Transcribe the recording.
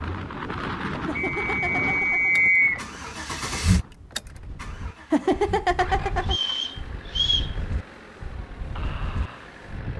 (no speech)